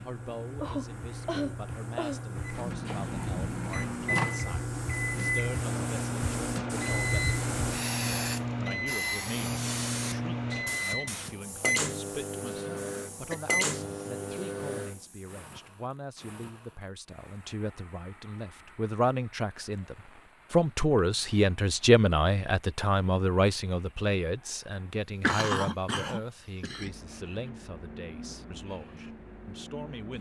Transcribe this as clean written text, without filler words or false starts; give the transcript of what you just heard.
Her bow is invisible, but her mast and the parts about the helm are in plain sight. The stern of the vessel shows the all better. My hero remains shrieked. I almost feel inclined to spit myself. But on the outside, let 3 colonnades be arranged, 1 as you leave the peristyle and 2 at the right and left, with running tracks in them. From Taurus he enters Gemini at the time of the rising of the Pleiades, and getting higher above the earth he increases the length of the days. Lodge. Stormy wind